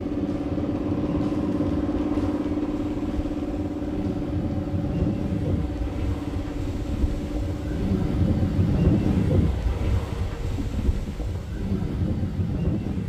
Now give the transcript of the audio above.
(no speech)